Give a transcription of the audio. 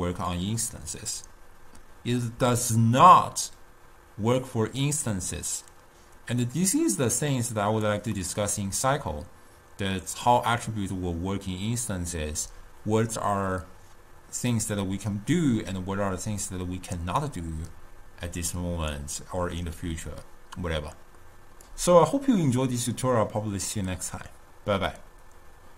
work on instances. It does not work for instances. And this is the things that I would like to discuss in cycle. That's how attributes will work in instances. What are things that we can do and what are the things that we cannot do at this moment or in the future, whatever. So I hope you enjoyed this tutorial. I'll probably see you next time. Bye bye.